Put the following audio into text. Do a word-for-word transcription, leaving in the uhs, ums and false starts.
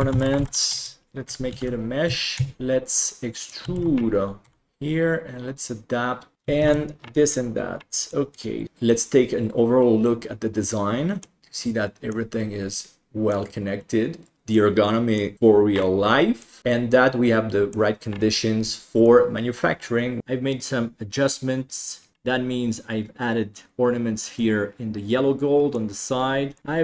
ornament. Let's make it a mesh. Let's extrude here and let's adapt and this and that. Okay, let's take an overall look at the design. See that everything is well connected, the ergonomy for real life, and that we have the right conditions for manufacturing. I've made some adjustments. That means I've added ornaments here in the yellow gold on the side. I've